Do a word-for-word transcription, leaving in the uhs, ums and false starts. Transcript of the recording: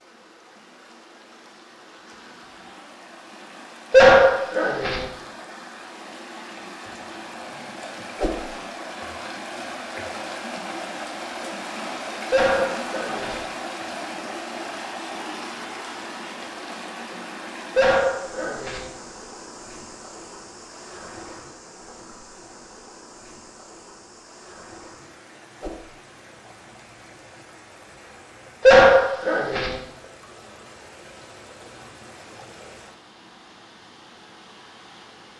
(no speech)